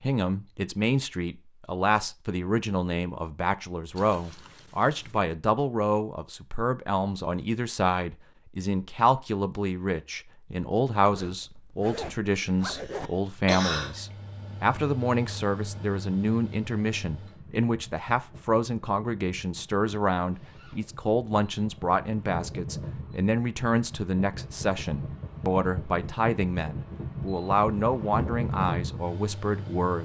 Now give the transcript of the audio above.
Hingham, its main street, alas for the original name of Bachelor's Row, arched by a double row of superb elms on either side, is incalculably rich in old houses, old traditions, old families. After the morning service there is a noon intermission, in which the half-frozen congregation stirs around, eats cold luncheons brought in baskets, and then returns to the next session, order by tithing men, who allow no wandering eyes or whispered words.